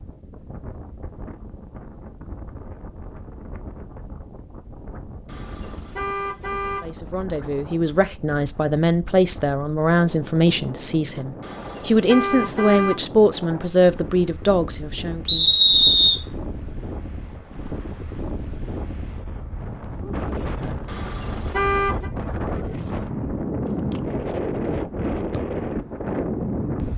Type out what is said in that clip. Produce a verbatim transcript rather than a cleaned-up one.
Place of rendezvous, he was recognised by the men placed there on Morin's information to seize him. He would instance the way in which sportsmen preserve the breed of dogs who have shown keen...